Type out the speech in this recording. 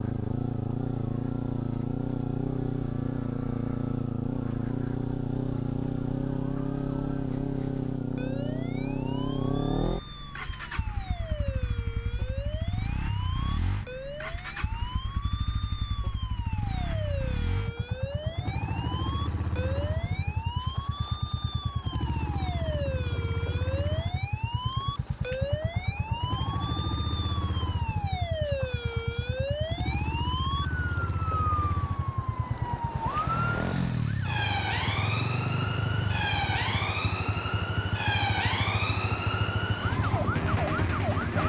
(no speech)